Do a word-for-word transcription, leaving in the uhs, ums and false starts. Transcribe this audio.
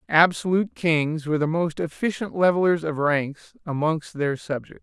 Absolute kings were the most efficient levelers of ranks amongst their subjects.